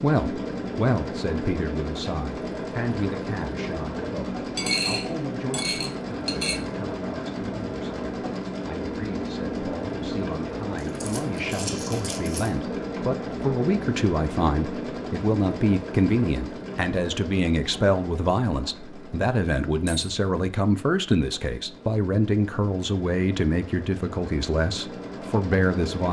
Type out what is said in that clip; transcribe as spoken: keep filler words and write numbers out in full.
Well, well, said Peter with a sigh. Hand me the cash and I'll go. I'll form a joint stock company and come about some numbers. I agreed, said Paul, to seem unkind. The money shall of course be lent, but for a week or two I find it will not be convenient. And as to being expelled with violence, that event would necessarily come first in this case. By rending curls away to make your difficulties less, forbear this violence.